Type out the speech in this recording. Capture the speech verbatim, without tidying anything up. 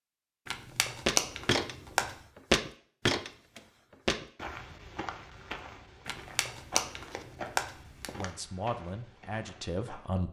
Once maudlin, adjective, unbelievable.